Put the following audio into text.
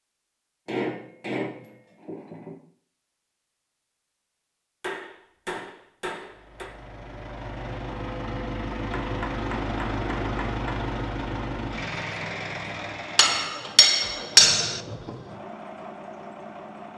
(no speech)